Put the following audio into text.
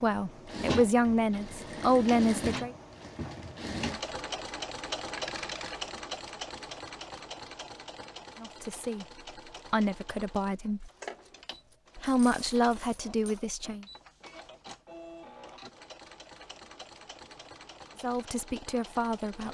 Well, it was young Leonard's. Old Leonard's the great... Not to see. I never could abide him. How much love had to do with this change. Resolved to speak to her father about